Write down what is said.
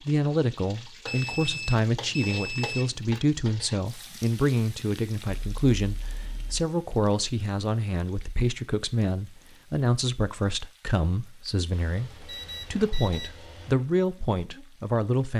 the analytical, in course of time achieving what he feels to be due to himself, in bringing to a dignified conclusion several quarrels he has on hand with the pastry cook's man, announces breakfast. "Come," says Venere, "to the point, the real point of our little family